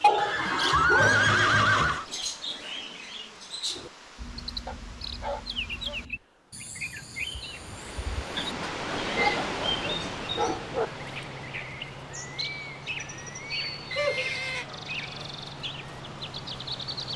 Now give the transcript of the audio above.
(no speech)